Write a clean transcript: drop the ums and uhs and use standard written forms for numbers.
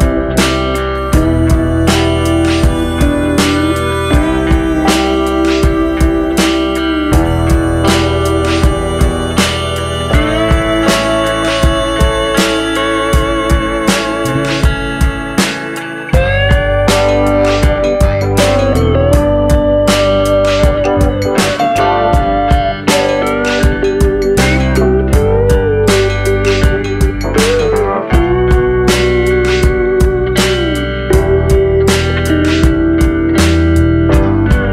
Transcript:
(no speech)